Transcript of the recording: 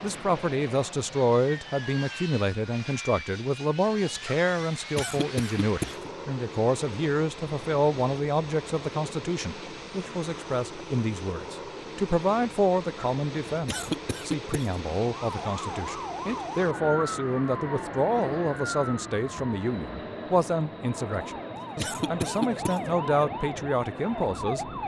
This property, thus destroyed, had been accumulated and constructed with laborious care and skillful ingenuity in the course of years to fulfill one of the objects of the Constitution, which was expressed in these words: to provide for the common defense. See preamble of the Constitution. It therefore assumed that the withdrawal of the Southern states from the Union was an insurrection, and to some extent, no doubt, patriotic impulses